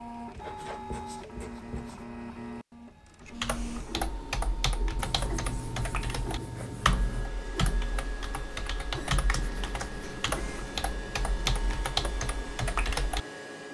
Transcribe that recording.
(no speech)